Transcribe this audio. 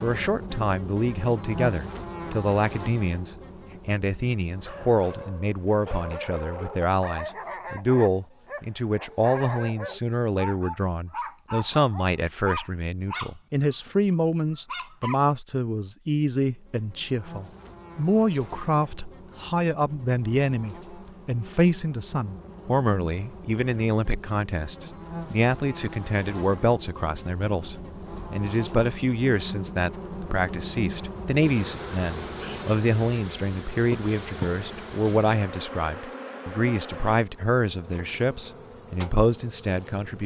For a short time the League held together, till the Lacedaemonians and Athenians quarreled and made war upon each other with their allies, a duel into which all the Hellenes sooner or later were drawn, though some might at first remain neutral. In his free moments, the master was easy and cheerful. Moor your craft higher up than the enemy, and facing the sun. Formerly, even in the Olympic contests, the athletes who contended wore belts across their middles, and it is but a few years since that practice ceased. The navies, then, of the Hellenes during the period we have traversed were what I have described. Greece deprived hers of their ships and imposed instead contributions